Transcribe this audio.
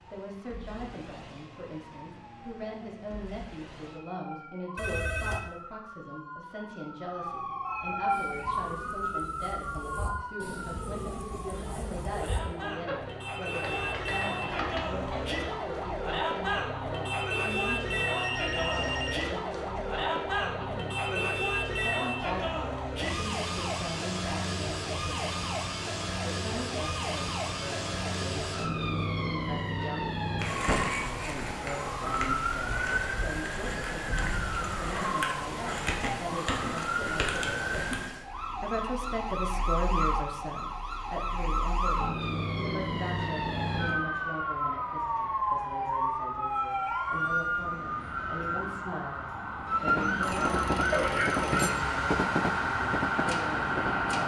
There was Sir Jonathan Bretton, for instance, who ran his own nephew through the lungs in a duel fought in a paroxysm of sentient jealousy, and afterwards shot his coachman dead from the box through his coach window, and finally died in Vienna, A retrospect of a score of years or so, at 3 and 30, you look back at it being much longer than at 50, was later in sentences, and lay upon them, and even smiled, but